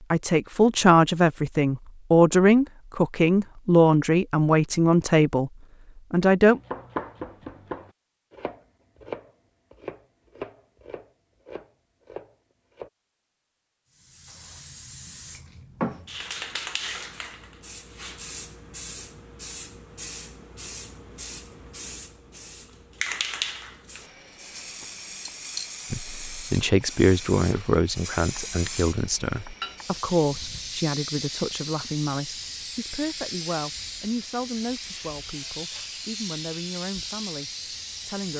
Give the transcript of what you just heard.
I take full charge of everything, ordering, cooking, laundry and waiting on table. And I don't... In Shakespeare's drawing of Rosencrantz and Guildenstern. Of course, she added with a touch of laughing malice. He's perfectly well, and you seldom notice well people, even when they're in your own family. Telling her